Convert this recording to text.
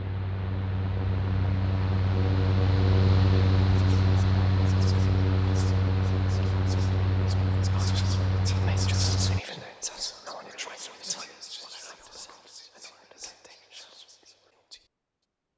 (no speech)